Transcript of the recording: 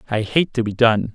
I hate to be done.